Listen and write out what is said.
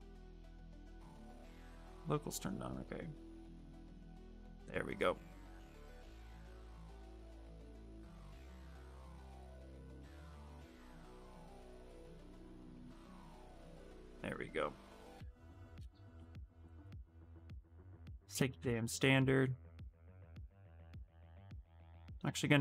Locals turned on, okay. There we go. There we go. Let's take the damn standard. I'm actually gonna